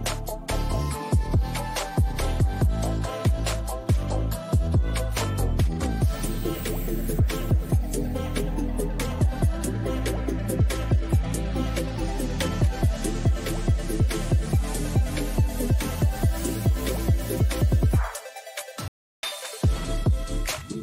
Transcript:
(no speech)